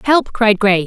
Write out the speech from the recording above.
"Help!" cried Gray.